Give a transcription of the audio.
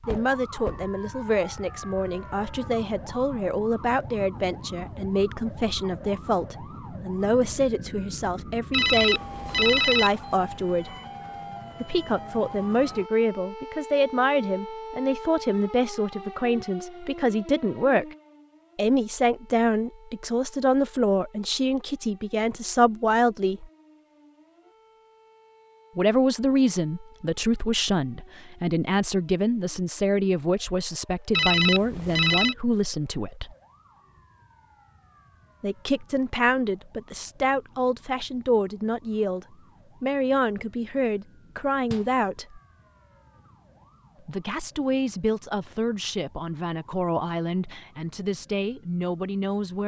Their mother taught them a little verse next morning, after they had told her all about their adventure and made confession of their fault, and Noah said it to herself every day all her life afterward. The Peacock thought them most agreeable because they admired him, and they thought him the best sort of acquaintance because he didn't work. Emmy sank down exhausted on the floor, and she and Kitty began to sob wildly. Whatever was the reason, the truth was shunned, and an answer given, the sincerity of which was suspected by more than one who listened to it. They kicked and pounded, but the stout old-fashioned door did not yield. Marianne could be heard crying without. The castaways built a third ship on Vanikoro Island, and to this day nobody knows where